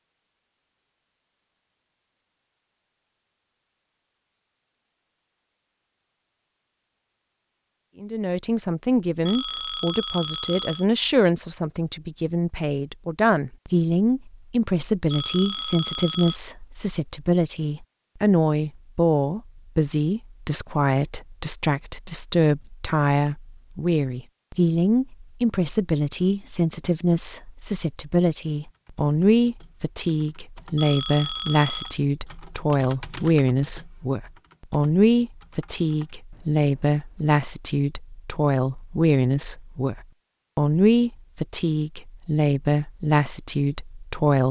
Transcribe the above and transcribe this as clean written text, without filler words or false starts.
In denoting something given or deposited as an assurance of something to be given, paid, or done. Feeling, impressibility, sensitiveness, susceptibility. Annoy, bore, busy, disquiet, distract, disturb, tire, weary. Feeling, impressibility, sensitiveness, susceptibility. Ennui, fatigue, labor, lassitude, toil, weariness, work. Ennui, fatigue, labor, lassitude, toil, weariness, work. Ennui, fatigue, labor, lassitude, toil,